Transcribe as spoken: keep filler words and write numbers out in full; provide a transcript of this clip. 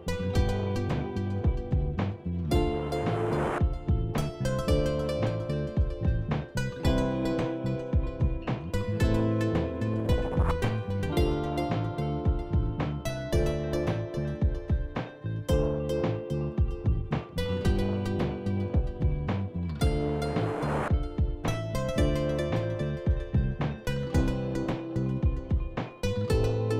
(no speech)